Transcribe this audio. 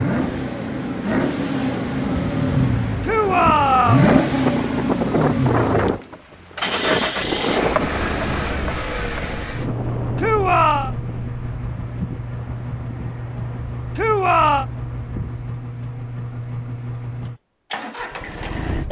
(no speech)